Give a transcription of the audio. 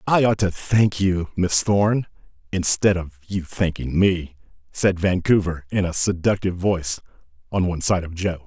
"I ought to thank you, Miss Thorne, instead of you thanking me," said Vancouver in a seductive voice on one side of Joe.